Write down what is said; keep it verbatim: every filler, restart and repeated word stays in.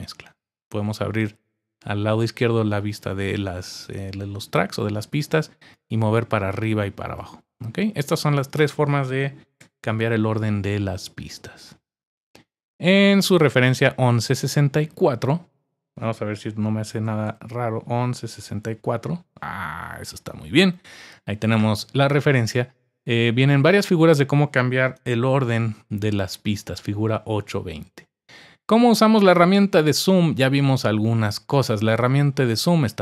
mezcla. Podemos abrir al lado izquierdo la vista de, las, eh, de los tracks o de las pistas y mover para arriba y para abajo. ¿Okay? Estas son las tres formas de cambiar el orden de las pistas. En su referencia once sesenta y cuatro, vamos a ver si no me hace nada raro, once sesenta y cuatro, ah, eso está muy bien. Ahí tenemos la referencia. Eh, vienen varias figuras de cómo cambiar el orden de las pistas, figura ocho veinte. ¿Cómo usamos la herramienta de zoom? Ya vimos algunas cosas. La herramienta de zoom está